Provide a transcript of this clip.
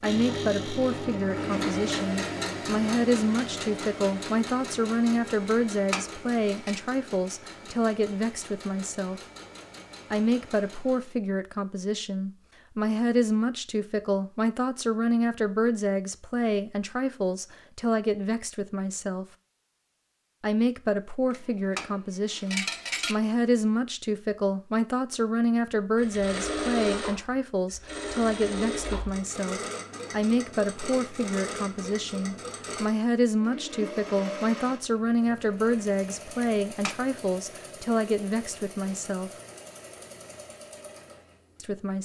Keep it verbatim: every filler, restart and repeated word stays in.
I make but a poor figure at composition. My head is much too fickle. My thoughts are running after birds' eggs, play, and trifles, till I get vexed with myself. I make but a poor figure at composition. My head is much too fickle. My thoughts are running after birds' eggs, play, and trifles, till I get vexed with myself. I make but a poor figure at composition. My head is much too fickle. My thoughts are running after birds' eggs, play, and trifles, till I get vexed with myself. I make but a poor figure at composition. My head is much too fickle. My thoughts are running after birds' eggs, play, and trifles, till I get vexed with myself. With myself.